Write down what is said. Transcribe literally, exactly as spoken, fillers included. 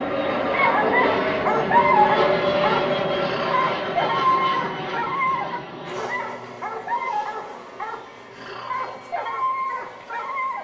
(no speech)